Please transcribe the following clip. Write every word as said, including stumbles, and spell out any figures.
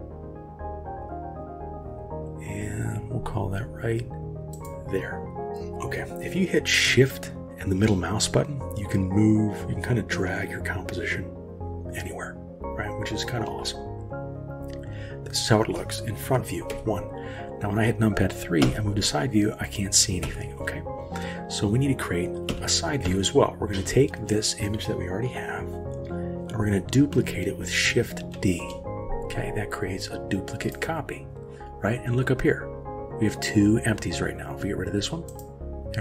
And we'll call that right there. Okay, if you hit Shift and the middle mouse button, you can move, you can kind of drag your composition anywhere, right? Which is kind of awesome. This is how it looks in front view, one. Now when I hit numpad three, I move to side view, I can't see anything, okay? So we need to create a side view as well. We're gonna take this image that we already have, and we're gonna duplicate it with Shift D. Okay, that creates a duplicate copy, right? And look up here. We have two empties right now. If we get rid of this one,